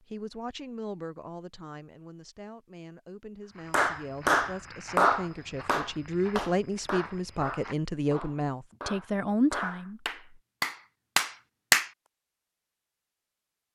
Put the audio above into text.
He was watching Milburgh all the time, and when the stout man opened his mouth to yell, he thrust a silk handkerchief, which he drew with lightning speed from his pocket, into the open mouth. Take their own time.